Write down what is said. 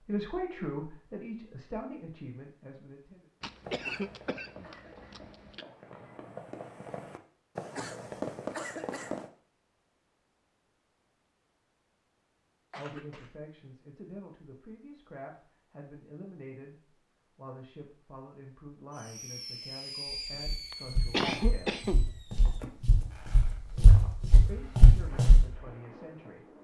It is quite true that each astounding achievement has been intended. All the imperfections incidental to the previous craft had been eliminated, while the ship followed improved lines in its mechanical and structural details. Space journey in the 20th century.